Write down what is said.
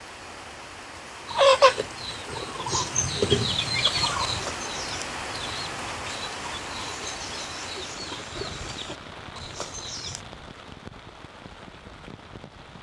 (no speech)